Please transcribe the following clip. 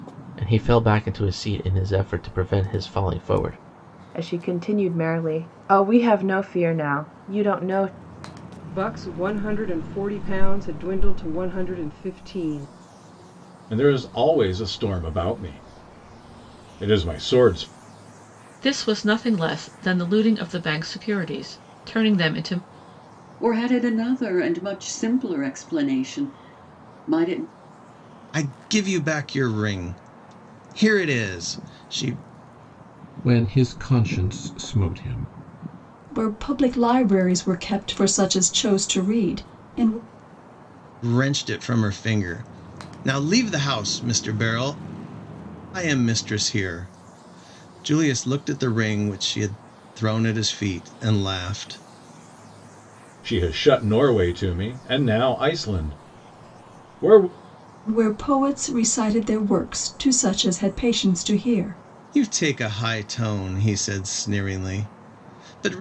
and he fell back into his seat in his effort to prevent his falling forward. As she continued merrily, "Oh, we have no fear now. You don't know." Buck's 140 pounds had dwindled to 115. And there is always a storm about me. It is my swords. This was nothing less than the looting of the bank's securities, turning them into... Or had it another and much simpler explanation? Might it... I give you back your ring. Here it is. She... When his conscience smote him. Where public libraries were kept for such as chose to read, and... Wrenched it from her finger. Now leave the house, Mr. Beryl. I am mistress here. Julius looked at the ring which she had thrown at his feet and laughed. She has shut Norway to me, and now Iceland. Where poets recited their works to such as had patience to hear. You take a high tone, he said sneeringly.